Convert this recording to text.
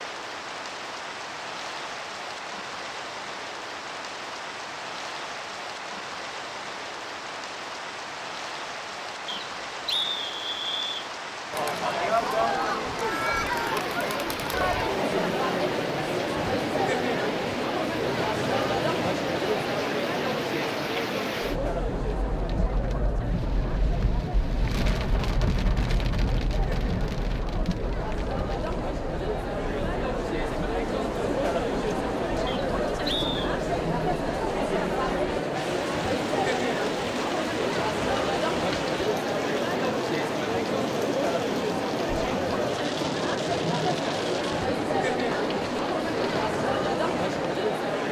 (no speech)